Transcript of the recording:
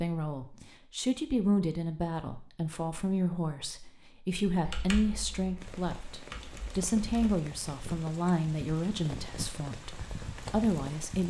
Then roll. Should you be wounded in a battle and fall from your horse, if you have any strength left, disentangle yourself from the line that your regiment has formed. Otherwise, it